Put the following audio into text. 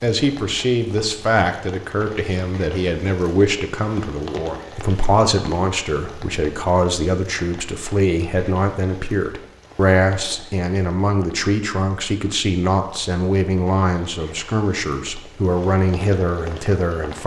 as he perceived this fact, it occurred to him that he had never wished to come to the war. The composite monster, which had caused the other troops to flee, had not then appeared. Grass, and in among the tree trunks he could see knots and waving lines of skirmishers who were running hither and thither and